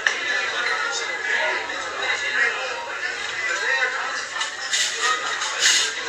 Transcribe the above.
(no speech)